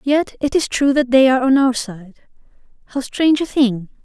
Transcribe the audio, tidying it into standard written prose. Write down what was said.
Yet it is true that they are on our side. How strange a thing!